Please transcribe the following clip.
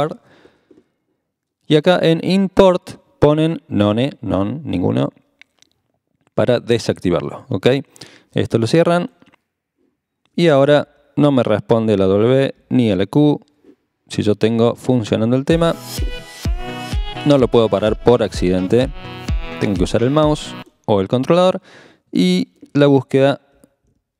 Y acá en import ponen none, ninguno, para desactivarlo. ¿Ok? Esto lo cierran. Y ahora no me responde la W ni la Q. Si yo tengo funcionando el tema, no lo puedo parar por accidente. Tengo que usar el mouse o el controlador. Y la búsqueda